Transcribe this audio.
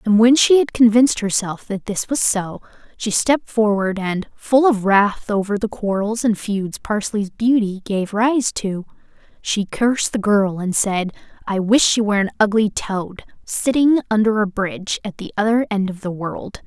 And when she had convinced herself that this was so, she stepped forward and, full of wrath over the quarrels and feuds Parsley's beauty gave rise to, she cursed the girl and said, "I wish you were an ugly toad, sitting under a bridge at the other end of the world."